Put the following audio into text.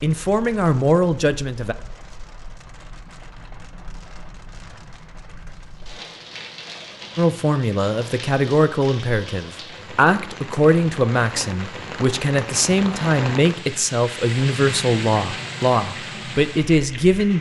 informing our moral judgment of formula of the categorical imperative. Act according to a maxim which can at the same time make itself a universal law, but it is given